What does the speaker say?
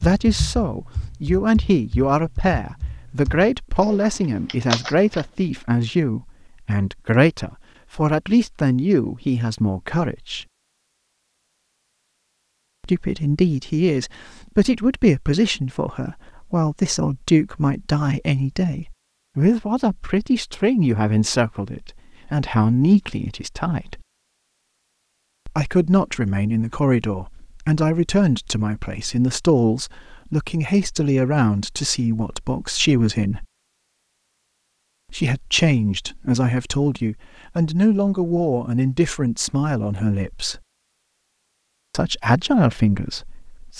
That is so. You and you are a pair. The great Paul Lessingham is as great a thief as you, and greater, for at least than you he has more courage. Stupid indeed he is, but it would be a position for her, while this old Duke might die any day. With what a pretty string you have encircled it, and how neatly it is tied. I could not remain in the corridor, and I returned to my place in the stalls, looking hastily around to see what box she was in. She had changed, as I have told you, and no longer wore an indifferent smile on her lips. Such agile fingers,